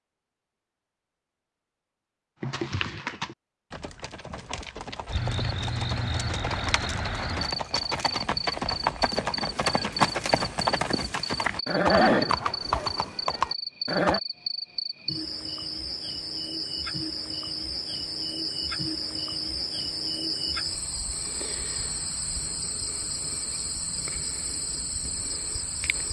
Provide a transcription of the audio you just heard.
(no speech)